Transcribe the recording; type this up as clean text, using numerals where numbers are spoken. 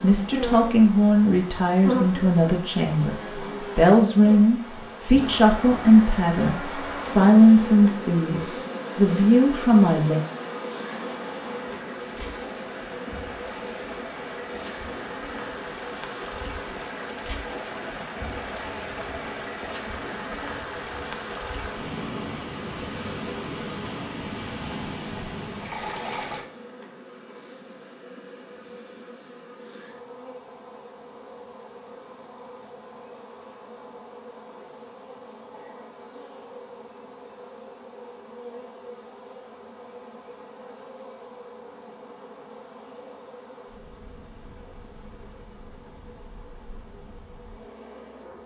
Mr. Tulkinghorn retires into another chamber. Bells ring, feet shuffle and patter. Silence ensues. The view from my